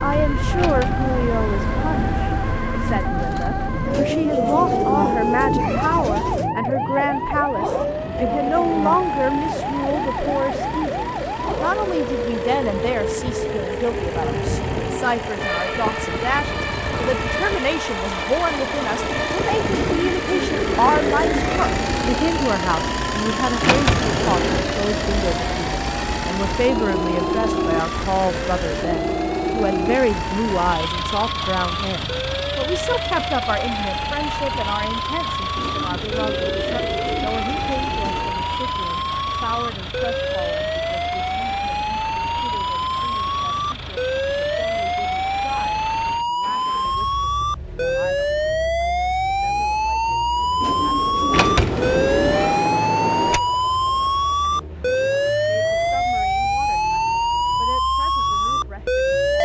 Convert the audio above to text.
"I am sure Coo ee oh is punished," said Glinda, "for she has lost all her magic power and her grand palace, and can no longer misrule the poor Skeezers." Not only did we then and there cease feeling guilty about our stupid ciphers and our dots and dashes, but the determination was born within us to make this communication our life's work. We came to our house, and we had a graceful talk in the closed window between us, and were favorably impressed by our tall brother Ben, who had very blue eyes and soft brown hair. But we still kept up our intimate friendship and our intense interest in our beloved little subject, though when he came to us from his sick room, soured and crestfallen because disease had weakly pitted and freed that secret which had formerly been his pride, he laughingly whispered, "Well, I don't care. My nurse would never look like his, even if she happened to be and intended to save the submarine watertight. But at present the roof rested in